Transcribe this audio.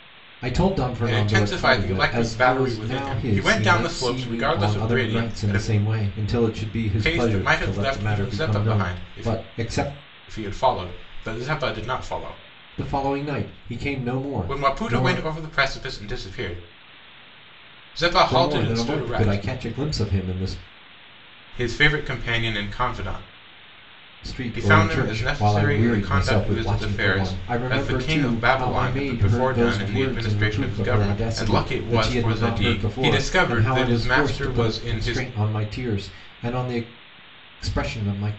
I told Don Fernando and intensified the electric battery within him. He went down the slopes regardless of gradient in the same way, until it should be his pleasure that might have left Zeppa behind if he had followed, but Zeppa did not follow. The following night, he came no more. When Wapoota went over the precipice and disappeared, Zeppa halted and stood erect. Could I catch a glimpse of him in this? His favorite companion and confidant. He found him as necessary in the conduct of his affairs as the king of Babylon had before done in the administration of his government, and lucky it was for Zadig. He discovered that his master was in his on my tears and on the expression of my